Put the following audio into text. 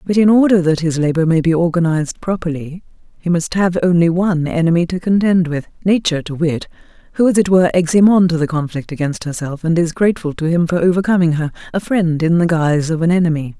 But in order that his labour may be organised properly, he must have only one enemy to contend with, nature to wit, who as it were eggs him on to the conflict against herself and is grateful to him for overcoming her, a friend in the guise of an enemy.